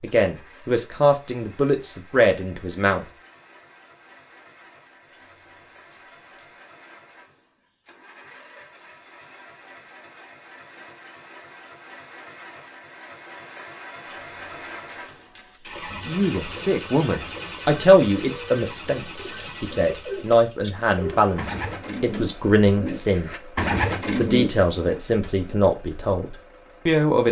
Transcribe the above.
Again, he was casting the bullets of bread into his mouth. "You a sick woman. I tell you, it's a mistake," he said, knife in hand balanced. It was grinning sin. The details of it simply cannot be told.